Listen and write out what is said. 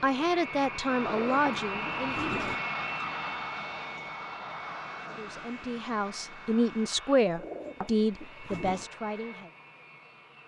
I had at that time a lodging in Eaton's empty house in Eaton Square. Indeed, the best writing head.